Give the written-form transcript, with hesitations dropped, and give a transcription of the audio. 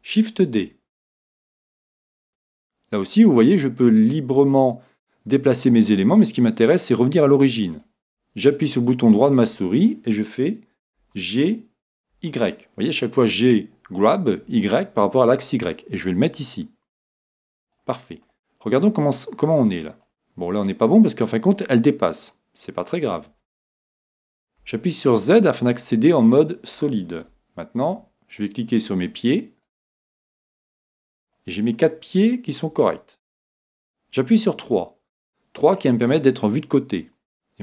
Shift D. Là aussi, vous voyez, je peux librement déplacer mes éléments, mais ce qui m'intéresse, c'est revenir à l'origine. J'appuie sur le bouton droit de ma souris et je fais G, Y. Vous voyez, à chaque fois, G, grab, Y par rapport à l'axe Y. Et je vais le mettre ici. Parfait. Regardons comment on est là. Bon, là, on n'est pas bon parce qu'en fin de compte, elle dépasse. C'est pas très grave. J'appuie sur Z afin d'accéder en mode solide. Maintenant, je vais cliquer sur mes pieds. Et j'ai mes 4 pieds qui sont corrects. J'appuie sur 3. 3 qui va me permettre d'être en vue de côté.